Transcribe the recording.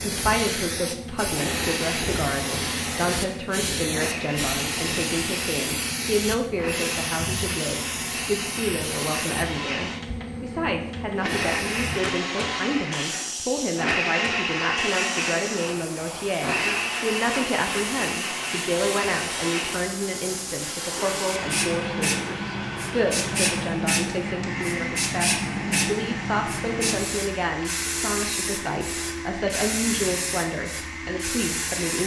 Despite his repugnance to address the guard, Dantes turned to the nearest gendarme and taking his hand, he had no fears as to how he should live. His seamen were welcome everywhere. Besides, had not the deputies who had been so kind to him told him that provided he did not pronounce the dreaded name of Noirtier, he had nothing to apprehend. The jailer went out and returned in an instant with the corporal and 4 soldiers. Good, said the gendarme, placing his knee on his chest. The soft-spoken gentleman again astonished at the sight of such unusual splendor, and the police had made